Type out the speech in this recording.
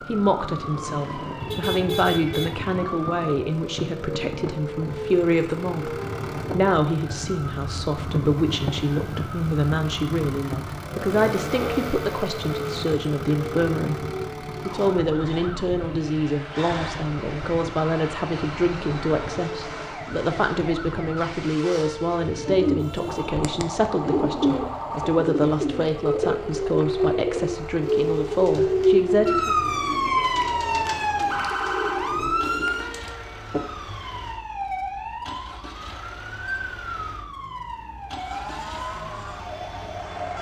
He mocked at himself for having valued the mechanical way in which she had protected him from the fury of the mob. Now he had seen how soft and bewitching she looked with a man she really loved. Because I distinctly put the question to the surgeon of the infirmary. He told me there was an internal disease of long-standing caused by Leonard's habit of drinking to excess, that the fact of his becoming rapidly worse while in a state of intoxication settled the question as to whether the last fatal attack was caused by excess of drinking or the fall. She exerted